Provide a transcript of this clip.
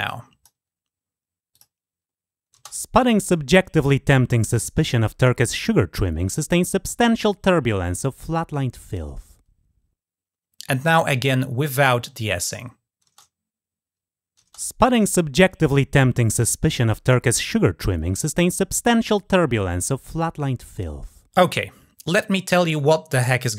now. Spotting subjectively tempting suspicion of Turkish sugar trimming sustains substantial turbulence of flatlined filth. And now again without de-essing. Spotting subjectively tempting suspicion of Turkish sugar trimming sustains substantial turbulence of flatlined filth. Okay, let me tell you what the heck is